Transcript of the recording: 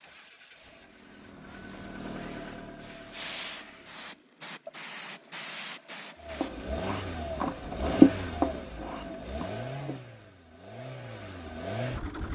(no speech)